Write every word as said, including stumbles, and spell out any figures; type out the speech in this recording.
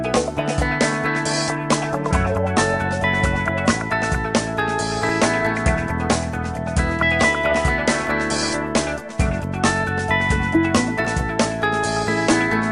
(no speech)